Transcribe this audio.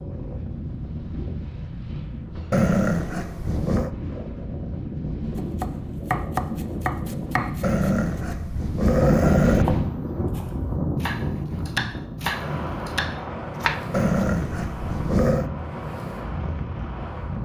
(no speech)